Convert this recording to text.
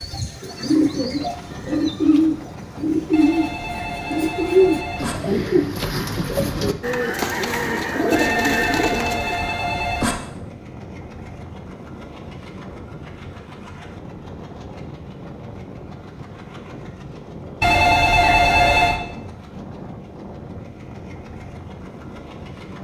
(no speech)